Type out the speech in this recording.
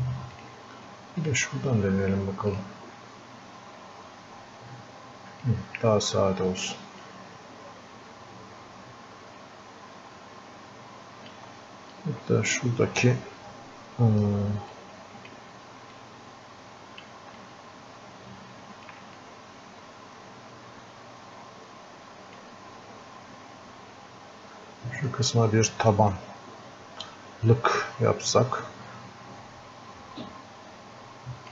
Bir de şuradan deneyelim bakalım. Daha sade olsun. Burada şuradaki şu kısma bir tabanlık yapsak.